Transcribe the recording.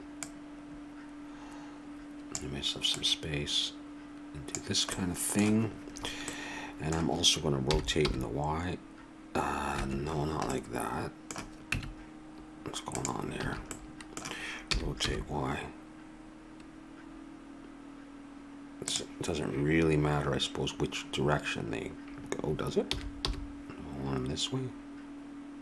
Give myself some space and do this kind of thing. And I'm also going to rotate in the Y. No, not like that. What's going on there? Rotate Y. It doesn't really matter, I suppose, which direction they go, does it? One this way.